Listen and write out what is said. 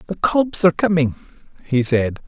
"The cubs are coming," he said.